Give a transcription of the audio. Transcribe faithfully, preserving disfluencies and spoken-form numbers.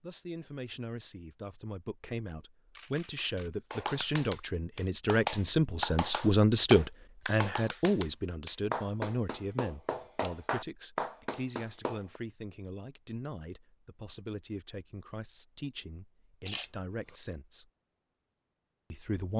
Thus the information I received after my book came out went to show that the Christian doctrine in its direct and simple sense was understood, and had always been understood by a minority of men, while the critics, ecclesiastical and free-thinking alike, denied the possibility of taking Christ's teaching in its direct sense. Through the